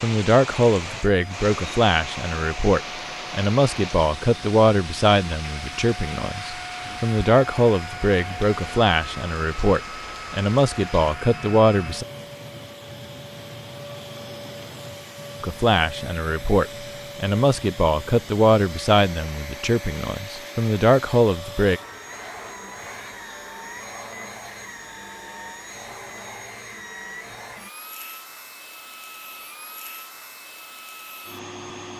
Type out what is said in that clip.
From the dark hull of the brig broke a flash and a report, and a musket ball cut the water beside them with a chirping noise. From the dark hull of the brig broke a flash and a report, and a musket ball cut the water beside a flash and a report, and a musket ball cut the water beside them with a chirping noise. From the dark hull of the brig